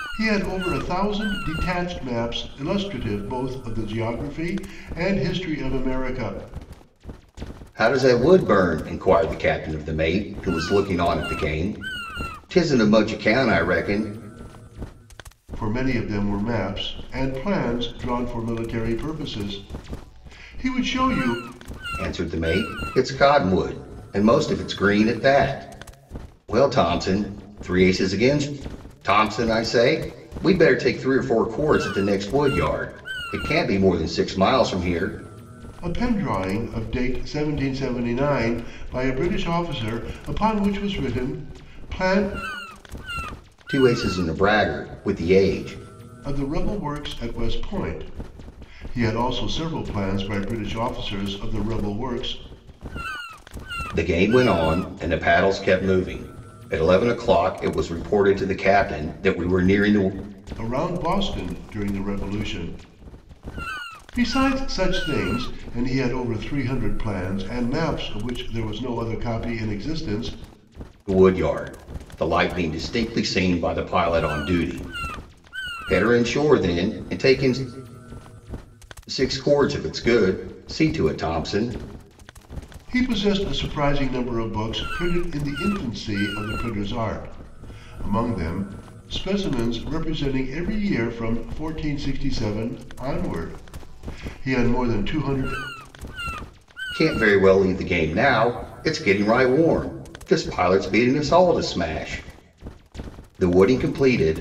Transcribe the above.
He had over 1,000 detached maps illustrative both of the geography and history of America. "How does that wood burn?" inquired the captain of the mate, who was looking on at the game. "'Tisn't of much account, I reckon." For many of them were maps and plans drawn for military purposes. "He would show you," answered the mate. "It's cottonwood, and most of it's green at that." "Well, Thompson, 3 aces against Thompson, I say. We'd better take 3 or 4 quarts at the next wood yard. It can't be more than 6 miles from here." A pen drawing of date 1779 by a British officer, upon which was written, "Plan 2 aces and a bragger, with the age," of the rebel works at West Point. He had also several plans by British officers of the rebel works. The game went on, and the paddles kept moving. At 11 o'clock, it was reported to the captain that we were nearing around Boston during the Revolution. Besides such things, and he had over 300 plans and maps of which there was no other copy in existence, the wood yard, the light being distinctly seen by the pilot on duty. "Better inshore then, and take in 6 quarts if it's good. See to it, Thompson." He possessed a surprising number of books printed in the infancy of the printer's art. Among them, specimens representing every year from 1467 onward. He had more than 200... "Can't very well leave the game now. It's getting right warm. This pilot's beating us all to smash." The wooding completed,